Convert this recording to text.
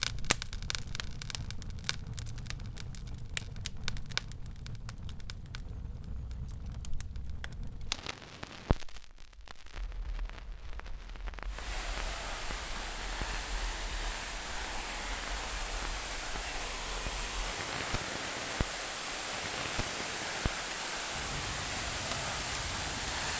(no speech)